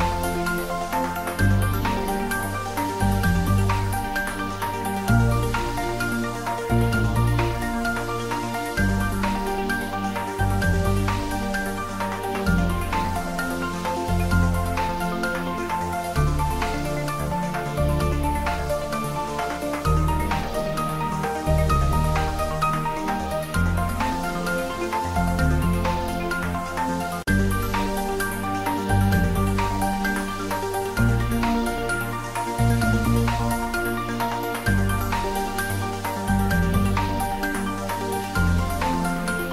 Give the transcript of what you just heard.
(no speech)